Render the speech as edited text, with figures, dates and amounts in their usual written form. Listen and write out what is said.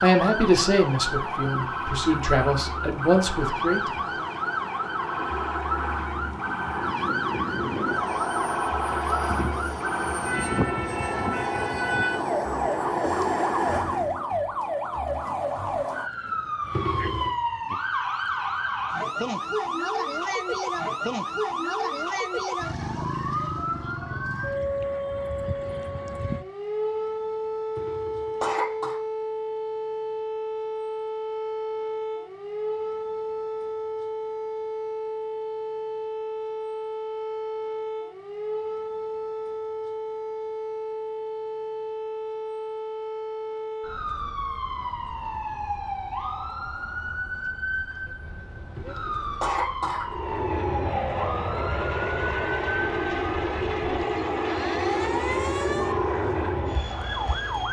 I am happy to say, Miss Whitfield, pursued Travis, at once with great...